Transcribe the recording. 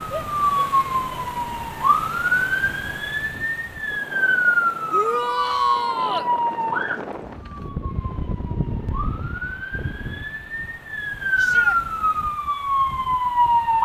(no speech)